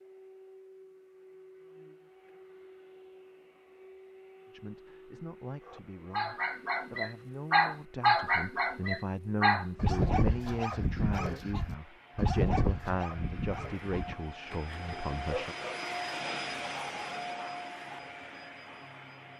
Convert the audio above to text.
Is not like to be wrong, but I have no more doubt of him than if I had known him through as many years of trial as you have. Her gentle hand adjusted Rachel's shawl upon her shoulder.